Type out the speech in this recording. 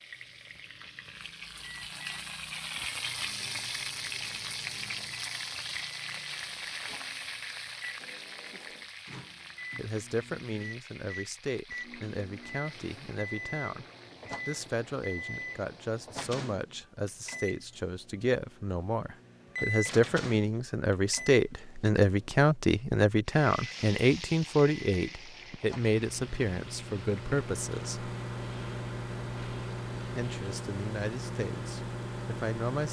It has different meanings in every state, in every county, in every town. This federal agent got just so much as the states chose to give, no more. It has different meanings in every state, in every county, in every town. In 1848, it made its appearance for good purposes. Interest in the United States. If I know myself